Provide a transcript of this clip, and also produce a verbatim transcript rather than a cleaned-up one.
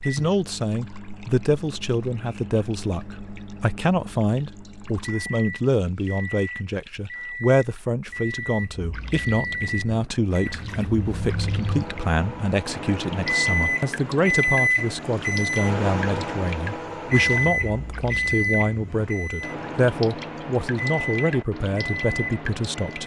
Is an old saying, the devil's children have the devil's luck. I cannot find, or to this moment learn beyond vague conjecture, where the French fleet are gone to. If not, it is now too late, and we will fix a complete plan and execute it next summer. As the greater part of this squadron is going down the Mediterranean, we shall not want the quantity of wine or bread ordered. Therefore, what is not already prepared had better be put a stop to.